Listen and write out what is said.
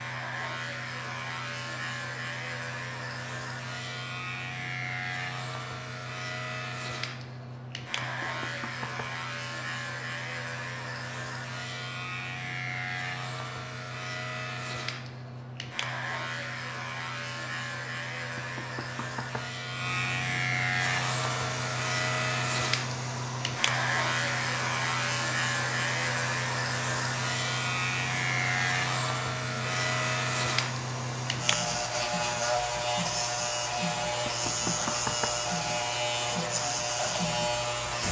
(no speech)